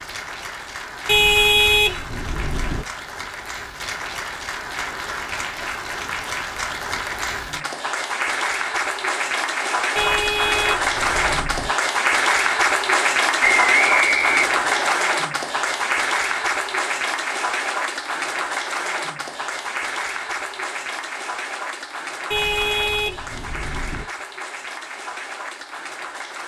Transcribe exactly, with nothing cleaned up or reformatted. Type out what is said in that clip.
(no speech)